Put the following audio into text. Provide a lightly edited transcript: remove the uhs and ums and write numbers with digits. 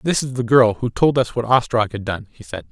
This is the girl who told us what Ostrog had done, he said.